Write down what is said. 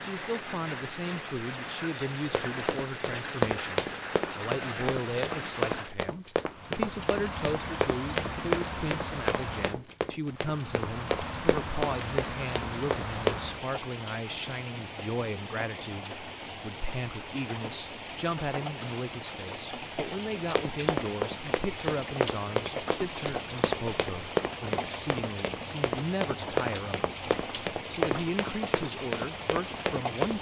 She is still fond of the same food that she had been used to before her transformation: a lightly boiled egg or slice of ham, a piece of buttered toast or two, cold quince and apple jam. She would come to him, put her paw in his hand and look at him with sparkling eyes shining with joy and gratitude, would pant with eagerness, jump at him and lick his face. But when they got within doors he picked her up in his arms, kissed her and spoke to her, and exceedingly seemed never to tire of it, so that he increased his order first from 1